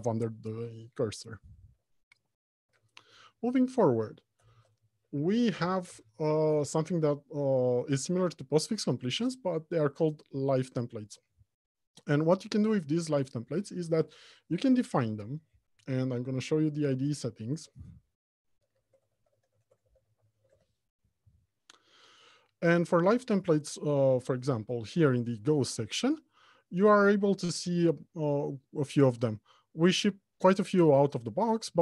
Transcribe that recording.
under the cursor. Moving forward, we have something that is similar to postfix completions, but they are called live templates. And what you can do with these live templates is that you can define them. And I'm going to show you the IDE settings. And for live templates, for example, here in the Go section, you are able to see a few of them. We ship quite a few out of the box, but